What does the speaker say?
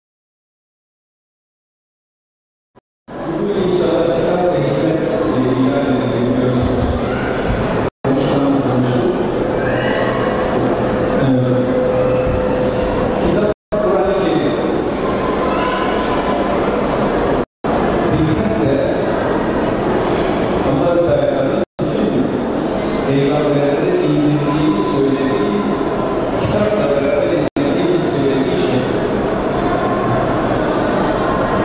(no speech)